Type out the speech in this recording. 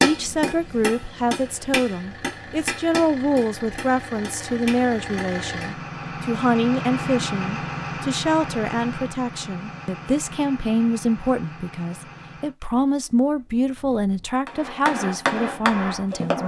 Each separate group has its totem, its general rules with reference to the marriage relation, to hunting and fishing, to shelter and protection. But this campaign was important because it promised more beautiful and attractive houses for the farmers and townsmen.